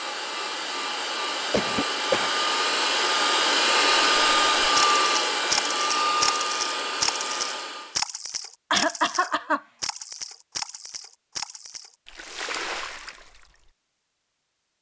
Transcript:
(no speech)